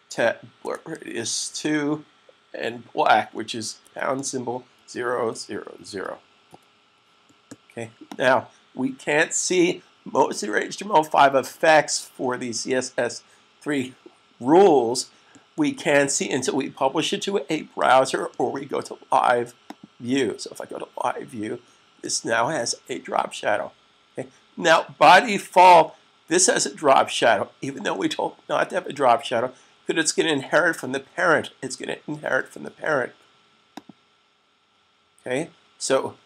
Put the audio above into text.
blur radius 2, and black, which is pound symbol 0, 0, 0. Okay, now we can't see most of the HTML5 effects for the CSS3 rules. We can't see until we publish it to a browser or we go to live view. So if I go to live view, this now has a drop shadow. Okay? Now, by default, this has a drop shadow, even though we told not to have a drop shadow, because it's going to inherit from the parent. It's going to inherit from the parent. Okay, so